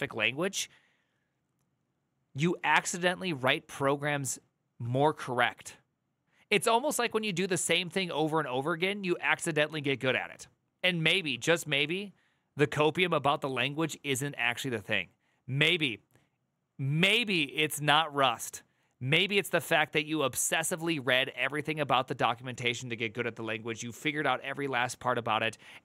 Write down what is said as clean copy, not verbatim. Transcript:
specific language, you accidentally write programs more correct. It's almost like when you do the same thing over and over again, you accidentally get good at it. And maybe, just maybe, the copium about the language isn't actually the thing. Maybe it's not Rust. Maybe it's the fact that you obsessively read everything about the documentation to get good at the language. You figured out every last part about it,